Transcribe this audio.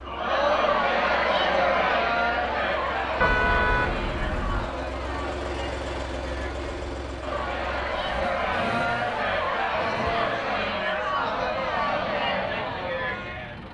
(no speech)